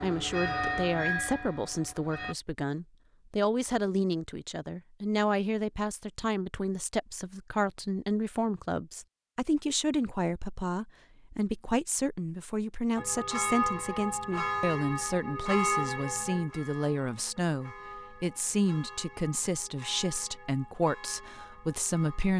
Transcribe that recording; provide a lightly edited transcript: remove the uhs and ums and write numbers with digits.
I am assured that they are inseparable since the work was begun. They always had a leaning to each other, and now I hear they pass their time between the steps of the Carlton and Reform clubs. I think you should inquire, Papa, and be quite certain before you pronounce such a sentence against me. In certain places was seen through the layer of snow. It seemed to consist of schist and quartz, with some appearance